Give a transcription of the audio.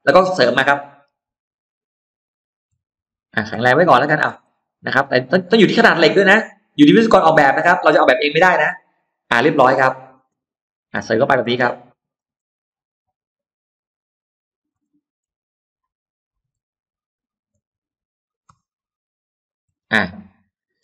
แล้วก็เสริมมาครับแข็งแรงไว้ก่อนแล้วกันนะครับแต่ต้องอยู่ที่ขนาดเหล็กด้วยนะอยู่ที่วิศวกรออกแบบนะครับเราจะออกแบบเองไม่ได้นะเรียบร้อยครับเสริมเข้าไปแบบนี้ครับ